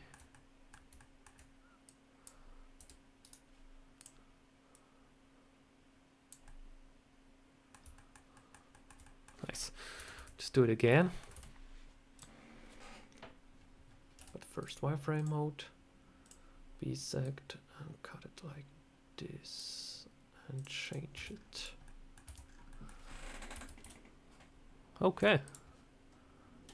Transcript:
Nice. Just do it again. But first wireframe mode, bisect, and cut it like this, and change it. Okay.